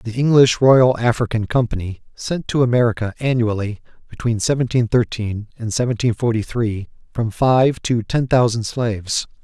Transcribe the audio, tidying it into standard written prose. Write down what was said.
The English Royal African Company sent to America annually between 1713 and 1743 from 5 to 10,000 slaves.